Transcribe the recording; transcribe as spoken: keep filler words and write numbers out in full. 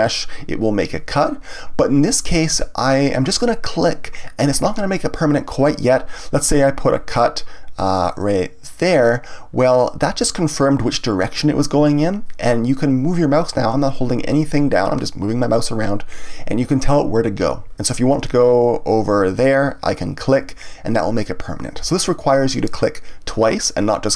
it will make a cut. But in this case, I am just going to click, and it's not going to make it permanent quite yet. Let's say I put a cut uh, right there. Well, that just confirmed which direction it was going in, and you can move your mouse now. I'm not holding anything down. I'm just moving my mouse around, and you can tell it where to go. And so if you want to go over there, I can click, and that will make it permanent. So this requires you to click twice and not just